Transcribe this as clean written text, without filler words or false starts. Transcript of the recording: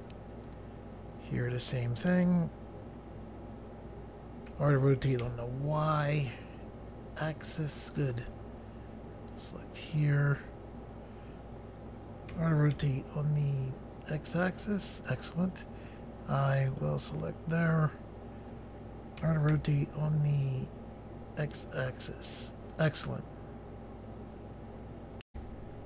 Here, the same thing. Or to rotate on the Y axis. Good. Select here. Or to rotate on the X axis. Excellent. I will select there. Or to rotate on the X axis. Excellent.